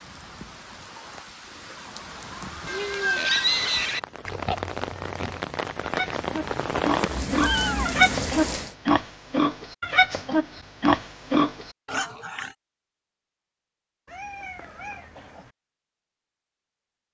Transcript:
(no speech)